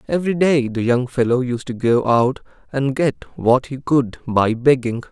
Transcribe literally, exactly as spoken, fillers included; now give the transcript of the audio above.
Every day the young fellow used to go out and get what he could by begging.